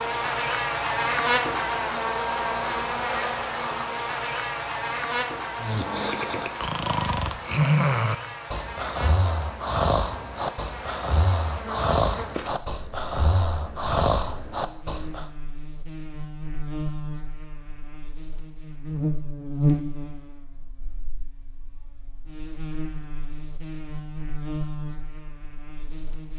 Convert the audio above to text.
(no speech)